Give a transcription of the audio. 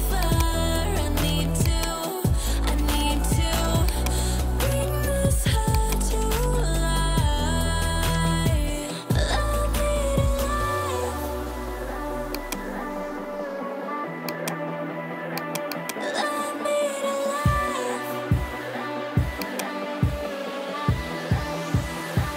(no speech)